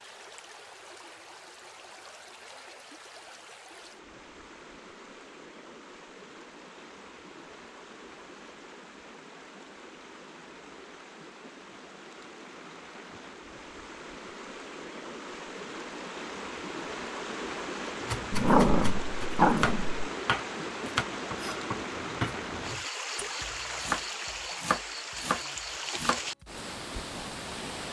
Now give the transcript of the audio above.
(no speech)